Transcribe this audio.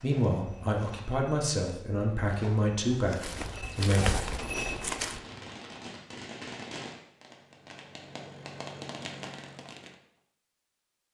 Meanwhile, I occupied myself in unpacking my 2-bag to make